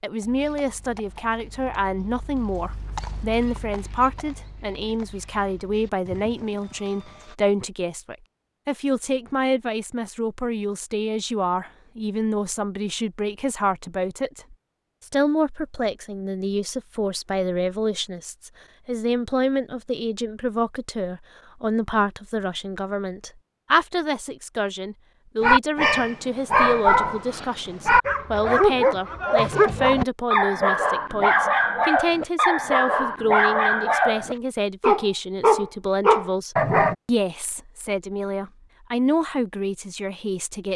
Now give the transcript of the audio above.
It was merely a study of character and nothing more. Then the friends parted, and Ames was carried away by the night mail train down to Guestwick. If you'll take my advice, Miss Roper, you'll stay as you are, even though somebody should break his heart about it. Still more perplexing than the use of force by the revolutionists is the employment of the agent provocateur on the part of the Russian government. After this excursion, the leader returned to his theological discussions, while the pedlar, less profound upon those mystic points, contented himself with groaning and expressing his edification at suitable intervals. "Yes," said Amelia, "I know how great is your haste to get